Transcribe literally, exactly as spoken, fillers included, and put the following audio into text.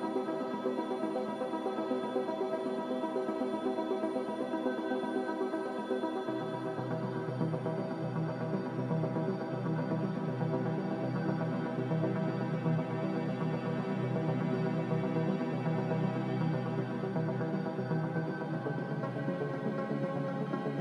(no speech)